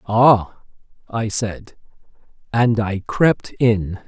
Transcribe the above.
"Ah," I said, and I crept in.